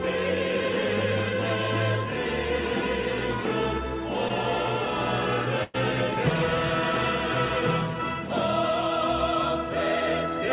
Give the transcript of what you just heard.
(no speech)